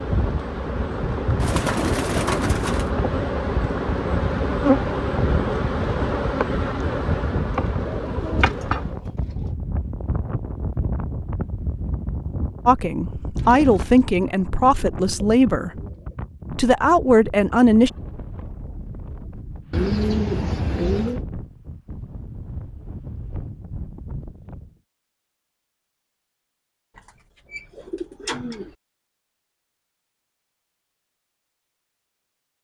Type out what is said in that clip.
Talking, idle thinking, and profitless labor. To the outward and uninitiated,